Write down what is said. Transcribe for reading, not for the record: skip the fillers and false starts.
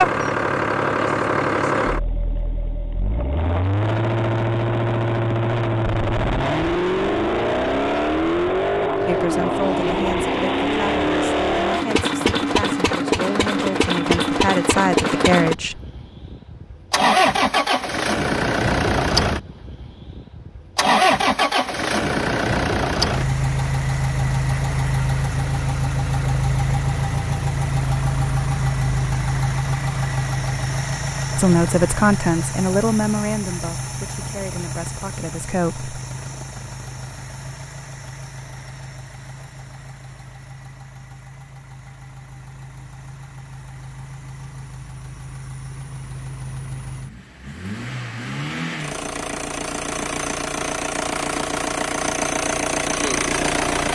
Papers unfold in the hands of the travelers, and the heads of sleepy passengers rolling and jolting against the padded sides of the carriage. Notes of its contents in a little memorandum book which he carried in the breast pocket of his coat.